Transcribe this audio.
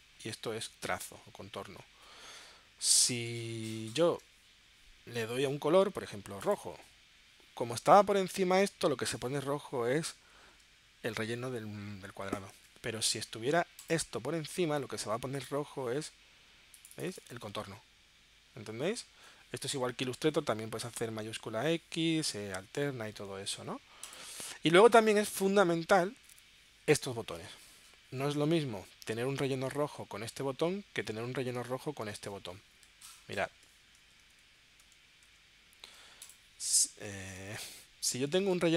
y esto es trazo o contorno. Si yo le doy a un color, por ejemplo rojo, como estaba por encima esto, lo que se pone rojo es el relleno del cuadrado. Pero si estuviera esto por encima, lo que se va a poner rojo es, ¿veis?, el contorno. ¿Entendéis? Esto es igual que Illustrator, también puedes hacer mayúscula X, alterna y todo eso, ¿no? Y luego también es fundamental estos botones. No es lo mismo tener un relleno rojo con este botón que tener un relleno rojo con este botón. Mirad. Si yo tengo un relleno